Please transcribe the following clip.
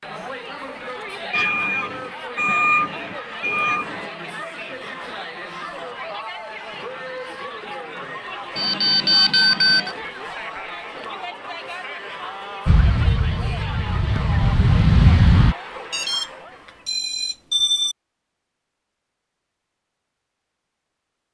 (no speech)